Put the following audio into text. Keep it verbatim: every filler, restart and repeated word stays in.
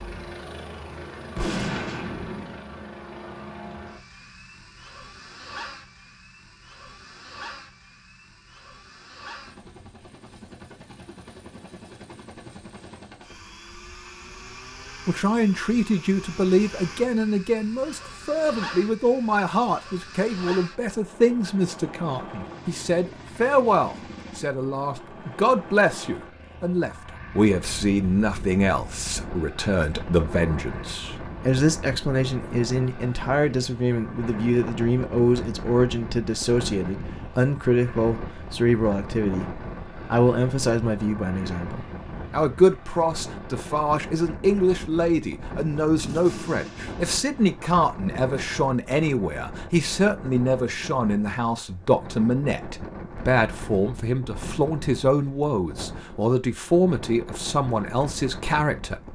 Which I entreated you to believe again and again most fervently with all my heart was capable of better things, Mister Carton. He said, "Farewell," said at last, "God bless you," and left. "We have seen nothing else," returned the Vengeance. As this explanation is in entire disagreement with the view that the dream owes its origin to dissociated, uncritical cerebral activity, I will emphasize my view by an example. Our good Pross Defarge is an English lady and knows no French. If Sidney Carton ever shone anywhere, he certainly never shone in the house of Doctor Manette. Bad form for him to flaunt his own woes, or the deformity of someone else's character.